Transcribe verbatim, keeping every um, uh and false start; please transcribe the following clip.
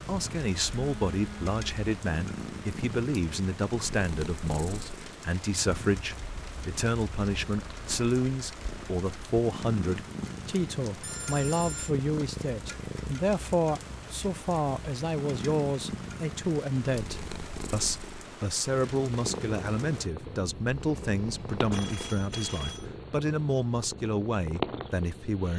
Ask any small-bodied, large-headed man if he believes in the double standard of morals, anti-suffrage, eternal punishment, saloons, or the four hundred. Tito, my love for you is dead, and therefore, so far as I was yours, I too am dead. Thus, a cerebral muscular alimentive does mental things predominantly throughout his life, but in a more muscular way than if he were